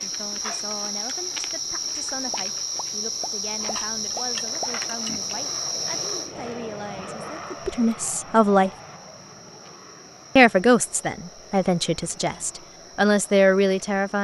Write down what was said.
He thought he saw an elephant that practised on a pipe. He looked again and found it was a little Frown's wife. At length I realized was the bitterness of life. Care for ghosts, then, I ventured to suggest, unless they're really terrifying.